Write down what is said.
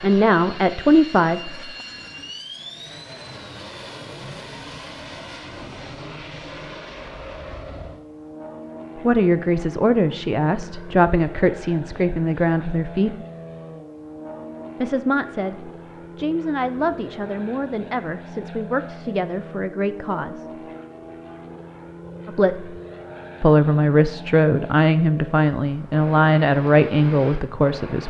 And now, at 25, "What are your Grace's orders?" she asked, dropping a curtsy and scraping the ground with her feet. Mrs. Mott said, "James and I loved each other more than ever since we worked together for a great cause." A blip. Pull over my wrist strode, eyeing him defiantly, in a line at a right angle with the course of his